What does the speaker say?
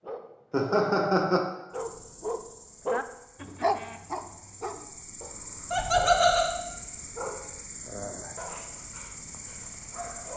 (no speech)